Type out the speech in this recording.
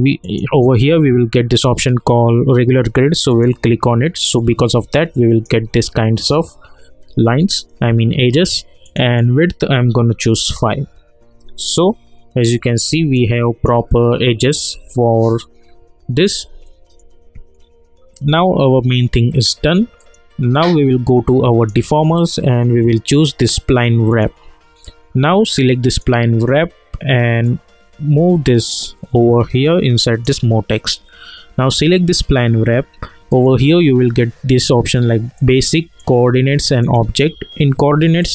over here we will get this option called regular grid, so we'll click on it. So because of that we will get this kinds of lines, edges, and width I'm going to choose 5. So as you can see, we have proper edges for this. Now our main thing is done. Now we will go to our deformers and we will choose this spline wrap. Now select this spline wrap and move this over here inside this more text. Now select this spline wrap. Over here you will get this option like basic, coordinates and object. In coordinates